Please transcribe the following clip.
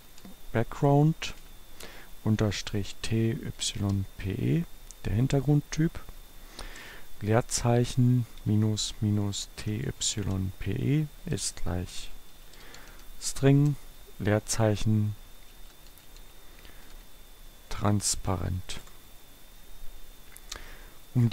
Background -typ, der Hintergrundtyp, Leerzeichen -type ist gleich String, Leerzeichen, transparent.